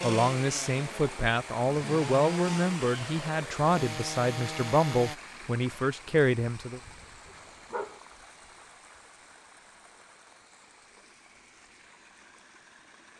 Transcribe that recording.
Along this same footpath Oliver well remembered he had trotted beside Mr. Bumble when he first carried him to the...